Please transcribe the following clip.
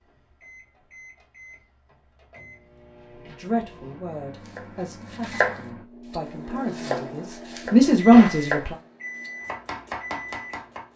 A dreadful word, as fat, by comparison with his. Mrs. Rumsey's reply.